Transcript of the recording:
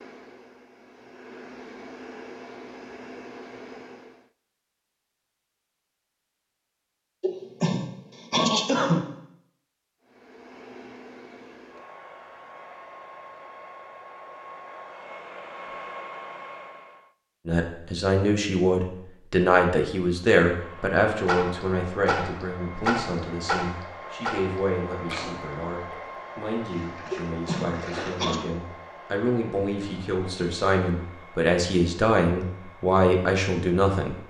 As I knew she would, denied that he was there, but afterwards, when I threatened to bring the police onto the scene, she gave way and let me sleep Bernard. Mind you, Germaine whacked his hand again, I really believe he killed Sir Simon, but as he is dying, why, I shall do nothing.